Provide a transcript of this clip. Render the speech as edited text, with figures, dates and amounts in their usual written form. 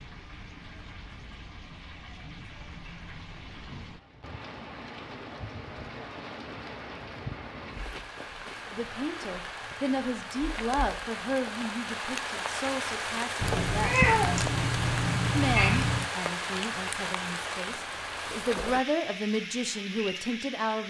The painter, hidden of his deep love for her whom he depicted so surpassingly well. Man, added he, uncovering his face, is the brother of the magician who attempted our